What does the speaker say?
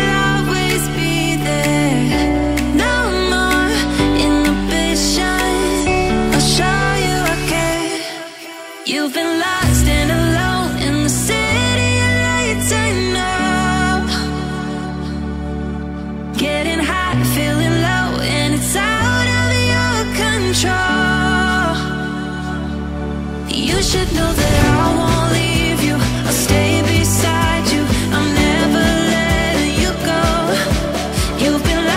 You've been lost and alone in the city of lights, I know. Getting high, feeling low, and it's out of your control. You should know that I won't leave you. I'll stay beside you. I'm never letting you go. You've been